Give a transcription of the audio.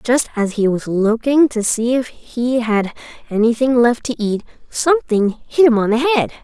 Just as he was looking to see if he had anything left to eat, something hit him on the head.